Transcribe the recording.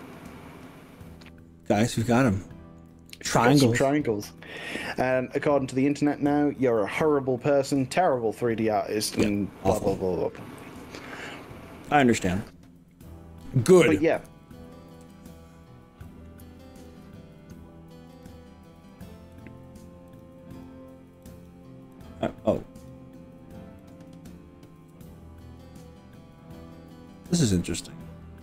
Guys, we've got him. Triangles. Triangles. And according to the internet now, you're a horrible person, terrible 3D artist, and blah, blah, blah, blah. I understand. Good. But yeah. Oh. This is interesting.